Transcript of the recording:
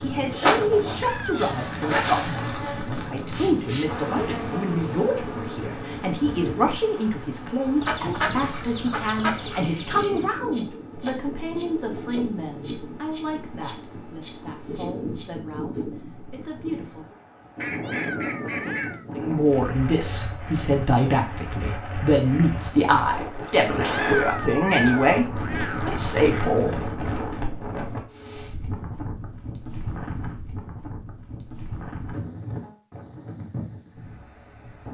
He has only just arrived from Scotland. I told him Mr. Bundercombe and his daughter were here, and he is rushing into his clothes as fast as he can, and is coming round. The companions of free men. I like that, Miss Stackpole, said Ralph. It's a beautiful... More in this, he said didactically, than meets the eye. Devilish queer thing, anyway. I say, Paul.